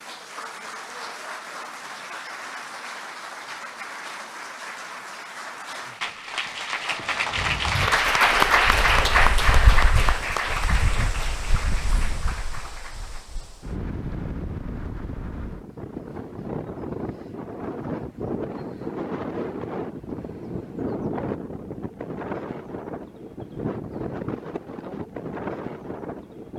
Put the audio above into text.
(no speech)